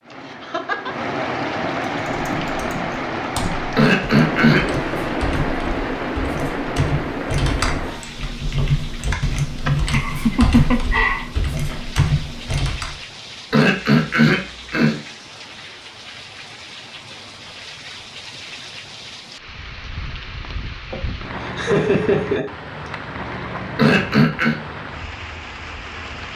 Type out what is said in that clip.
(no speech)